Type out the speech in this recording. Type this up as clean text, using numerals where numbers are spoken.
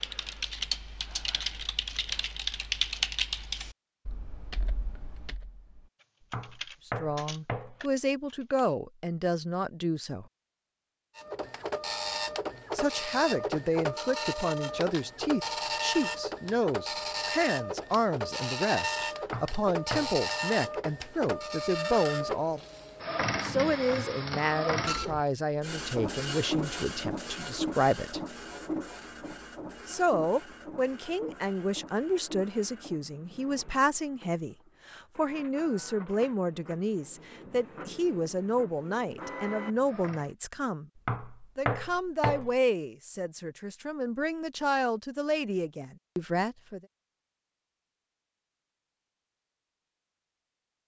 Strong, who is able to go and does not do so. Such havoc did they inflict upon each other's teeth, cheeks, nose, hands, arms, and the rest, upon temple, neck, and throat, that their bones all. So it is a mad enterprise I undertake in wishing to attempt to describe it. So, when King Anguish understood his accusing, he was passing heavy, for he knew Sir Blamor de Ganys, that he was a noble knight, and of noble knights come. "Then come thy way," said Sir Tristram, "and bring the child to the lady again."